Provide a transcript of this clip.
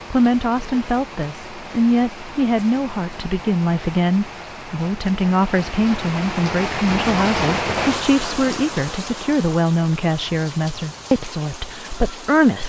Clement Austin felt this, and yet he had no heart to begin life again. Though tempting offers came to him from great commercial houses, his chiefs were eager to secure the well-known cashier of Messrs. Apethorpe. But Ernest